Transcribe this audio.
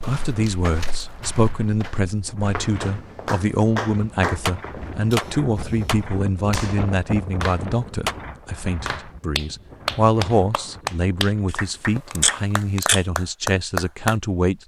After these words, spoken in the presence of my tutor, of the old woman Agatha, and of 2 or 3 people invited in that evening by the doctor, I fainted, Breeze, while the horse, labouring with his feet and hanging his head on his chest as a counterweight